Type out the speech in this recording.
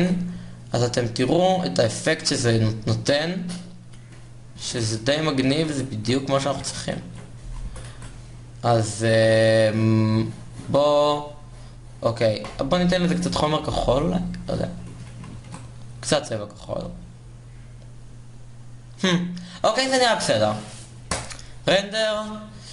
אז אתם תראו את האפקט שזה נותן, שזה די מגניב, זה בדיוק כמו שאנחנו צריכים. אז בוא ניתן לזה קצת חומר כחול אולי, לא יודע. קצת צבע כחול. אוקיי, זה נראה בסדר. רנדר.